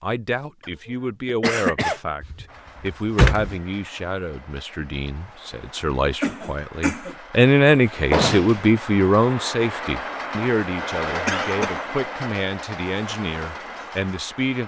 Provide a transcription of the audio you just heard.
I doubt if you would be aware of the fact if we were having you shadowed, Mr. Dean, said Sir Leicester quietly. And in any case, it would be for your own safety. Neared each other, he gave a quick command to the engineer, and the speed of